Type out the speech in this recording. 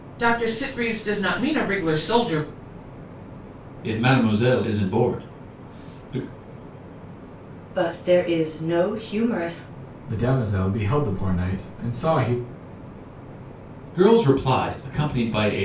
Dr. Sitgreaves does not mean a regular soldier. If Mademoiselle isn't bored. But there is no humorous. The damosel beheld the poor knight, and saw he... Girls replied, accompanied by a